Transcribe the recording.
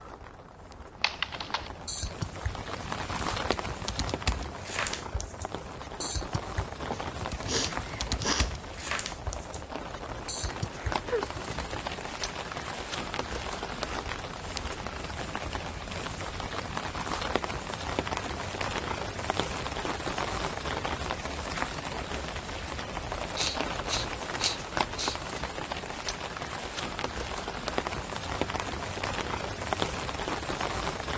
(no speech)